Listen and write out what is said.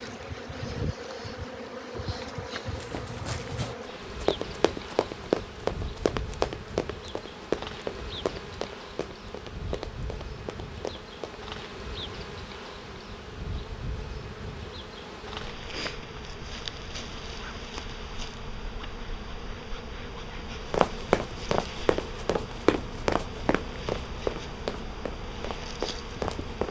(no speech)